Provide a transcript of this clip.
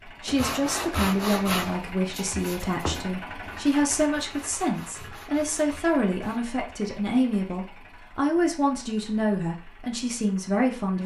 She is just the kind of young woman I could wish to see you attached to. She has so much good sense, and is so thoroughly unaffected and amiable. I always wanted you to know her, and she seems very fond of